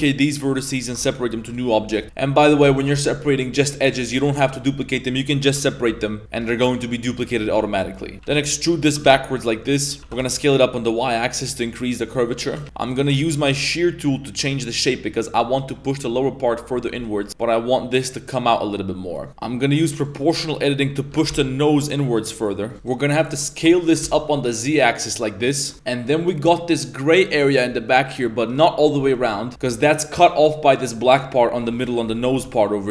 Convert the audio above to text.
these vertices and separate them to new object. And by the way, when you're separating just edges, you don't have to duplicate them. You can just separate them and they're going to be duplicated automatically. Then extrude this backwards like this. We're gonna scale it up on the y-axis to increase the curvature. I'm gonna use my shear tool to change the shape because I want to push the lower part further inwards, but I want this to come out a little bit more. I'm gonna use proportional editing to push the nose inwards further. We're gonna have to scale this up on the z-axis like this. And then we got this gray area in the back here, but not all the way around because that's cut off by this black part on the middle on the nose part over